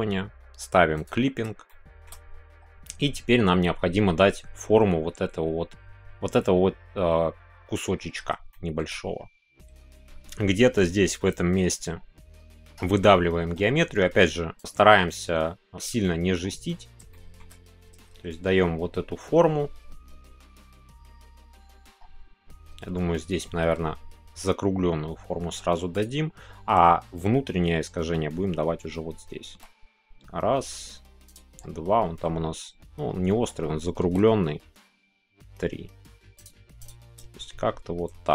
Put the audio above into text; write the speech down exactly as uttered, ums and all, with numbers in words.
Ставим клиппинг. И теперь нам необходимо дать форму вот этого вот, вот этого вот э, кусочечка небольшого. Где-то здесь в этом месте выдавливаем геометрию. Опять же, стараемся сильно не жестить. То есть даем вот эту форму. Я думаю, здесь, наверное, закругленную форму сразу дадим. А внутреннее искажение будем давать уже вот здесь. Раз, два. Он там у нас, ну, он не острый, он закругленный. Три. То есть как-то вот так.